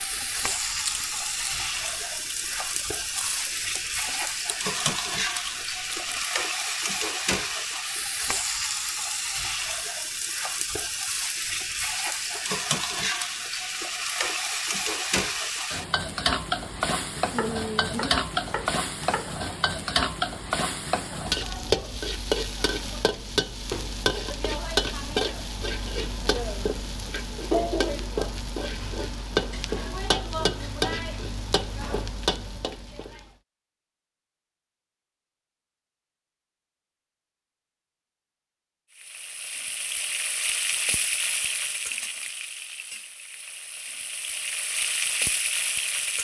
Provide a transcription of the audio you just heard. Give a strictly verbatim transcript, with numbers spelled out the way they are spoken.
(no speech)